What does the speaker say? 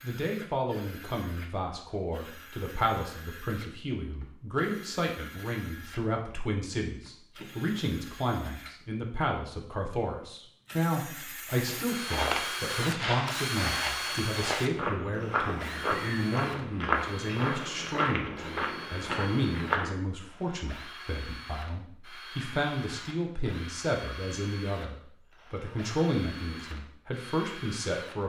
The day following the coming of Vaas Kor to the palace of the Prince of Helium, great excitement reigned throughout the Twin Cities, reaching its climax in the palace of Carthoris. Now, I still think that for this box of magic to have escaped the wear of time for immemorial years was a most strange, as for me it was a most fortunate thing, while he found the steel pin severed as in the other, but the controlling mechanism had first been set for a